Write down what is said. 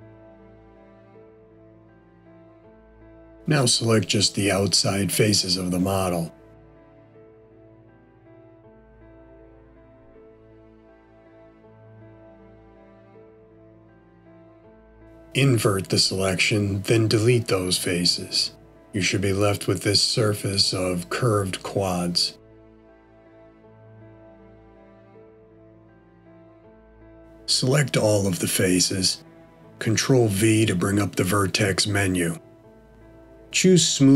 Now select just the outside faces of the model. Invert the selection, then delete those faces. You should be left with this surface of curved quads. Select all of the faces. Ctrl-V to bring up the vertex menu. Choose Smooth